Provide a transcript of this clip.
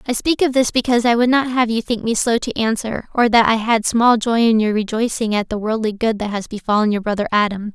I speak of this because I would not have you think me slow to answer, or that I had small joy in your rejoicing at the worldly good that has befallen your brother Adam.